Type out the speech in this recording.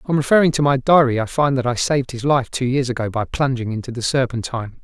On referring to my diary, I find that I saved his life 2 years ago by plunging into the Serpentine.